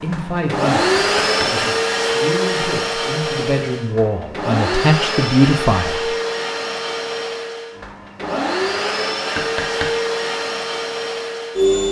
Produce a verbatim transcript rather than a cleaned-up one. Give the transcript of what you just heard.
In five minutes, into the bedroom wall and attach the beautifier.